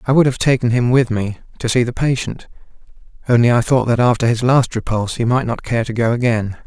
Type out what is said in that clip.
I would have taken him with me to see the patient, only I thought that after his last repulse he might not care to go again.